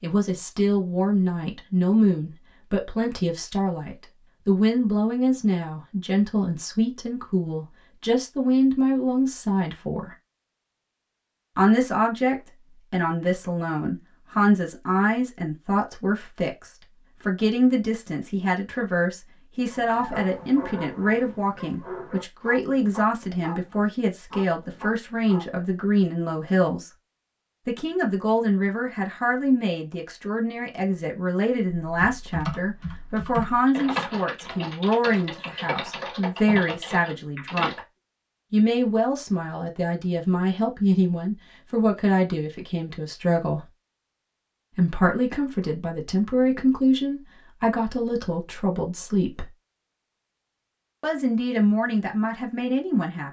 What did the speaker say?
It was a still, warm night, no moon, but plenty of starlight, the wind blowing as now, gentle and sweet and cool, just the wind my lungs sighed for. On this object, and on this alone, Hans's eyes and thoughts were fixed. Forgetting the distance he had to traverse, he set off at an impudent rate of walking, which greatly exhausted him before he had scaled the first range of the green and low hills. The King of the Golden River had hardly made the extraordinary exit related in the last chapter before Hansi Schwartz came roaring into the house, very savagely drunk. You may well smile at the idea of my helping anyone, for what could I do if it came to a struggle? And partly comforted by the temporary conclusion, I got a little troubled sleep. It was indeed a morning that might have made anyone happy.